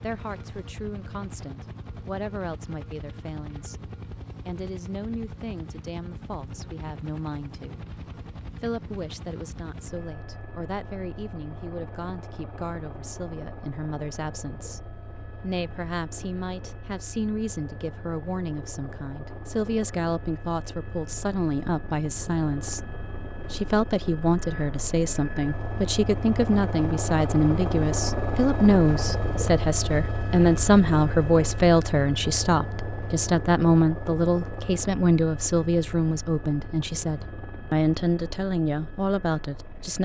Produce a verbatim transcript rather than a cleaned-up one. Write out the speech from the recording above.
Their hearts were true and constant, whatever else might be their failings. And it is no new thing to damn the faults we have no mind to. Philip wished that it was not so late, or that very evening he would have gone to keep guard over Sylvia in her mother's absence. Nay, perhaps he might have seen reason to give her a warning of some kind. Sylvia's galloping thoughts were pulled suddenly up by his silence. She felt that he wanted her to say something, but she could think of nothing besides an ambiguous, "Philip knows," said Hester, and then somehow her voice failed her and she stopped. Just at that moment the little casement window of Sylvia's room was opened, and she said, "I intended telling you all about it, just